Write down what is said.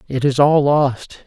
It is all lost